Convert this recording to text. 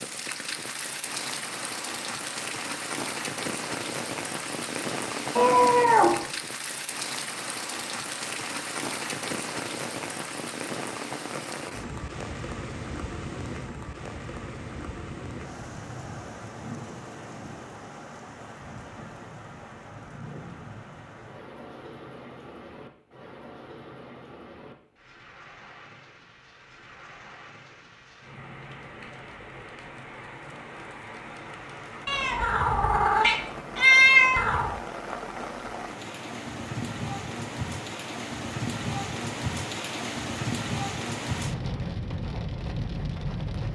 (no speech)